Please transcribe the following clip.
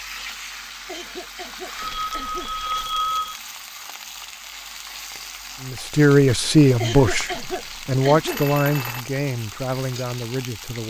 Mysterious sea of bush, and watch the lines of game traveling down the ridges to the